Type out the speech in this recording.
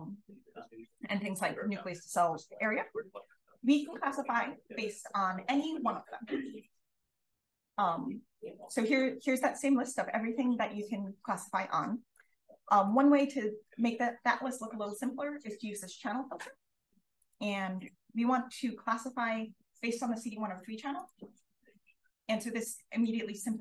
and things like nucleus to cell area, we can classify based on any one of them. So here's that same list of everything that you can classify on. One way to make that list look a little simpler is to use this channel filter. And we want to classify based on the CD103 channel. And so this immediately simplifies